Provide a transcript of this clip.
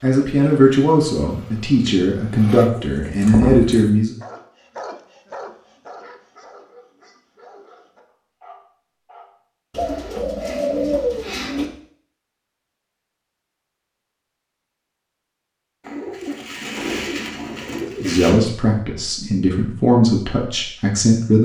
As a piano virtuoso, a teacher, a conductor, and an editor of music. Zealous practice in different forms of touch, accent, rhythm,